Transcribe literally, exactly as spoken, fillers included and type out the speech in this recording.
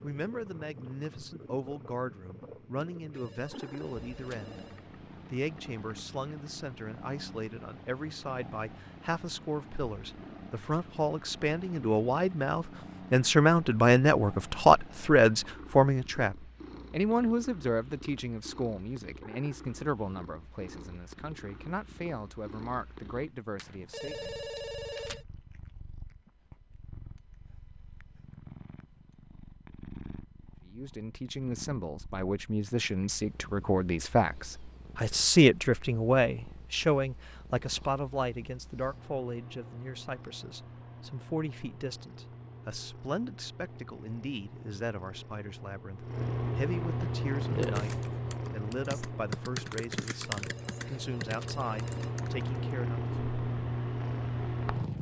Remember the magnificent oval guardroom running into a vestibule at either end. The egg chamber slung in the center and isolated on every side by half a score of pillars, the front hall expanding into a wide mouth and surmounted by a network of taut threads forming a trap. Anyone who has observed the teaching of school music in any considerable number of places in this country cannot fail to have remarked the great diversity of statement. Used in teaching the symbols by which musicians seek to record these facts. I see it drifting away, showing like a spot of light against the dark foliage of the near cypresses, some forty feet distant. A splendid spectacle indeed is that of our spider's labyrinth, heavy with the tears of the night, and lit up by the first rays of the sun. Consumes outside, taking care not to